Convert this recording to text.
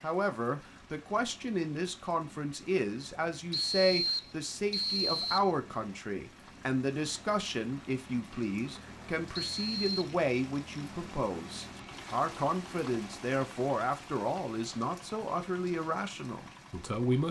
However, the question in this conference is, as you say, the safety of our country, and the discussion, if you please, can proceed in the way which you propose. Our confidence, therefore, after all, is not so utterly irrational. So we must